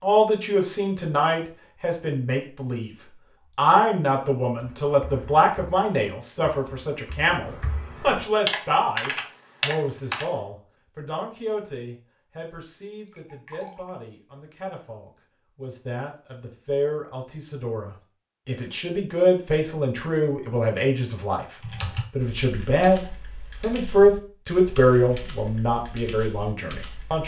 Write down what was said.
All that you have seen tonight has been make believe. I'm not the woman to let the black of my nails suffer for such a camel, much less die." Nor was this all, for Don Quixote had perceived that the dead body on the catafalque was that of the fair Altisidora. If it should be good, faithful, and true, it will have ages of life; but if it should be bad, from its birth to its burial will not be a very long journey.